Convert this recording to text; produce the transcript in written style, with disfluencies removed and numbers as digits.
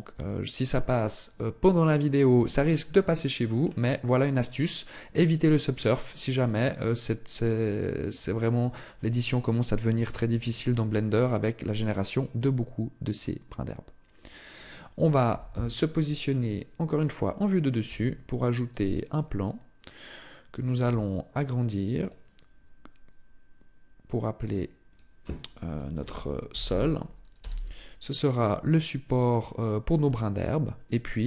Si ça passe pendant la vidéo, ça risque de passer chez vous, mais voilà une astuce. Évitez le subsurf si jamais c'est vraiment l'édition commence à devenir très difficile dans Blender avec la génération de beaucoup de ces brins d'herbe. On va se positionner encore une fois en vue de dessus pour ajouter un plan que nous allons agrandir pour appeler notre sol. Ce sera le support pour nos brins d'herbe et puis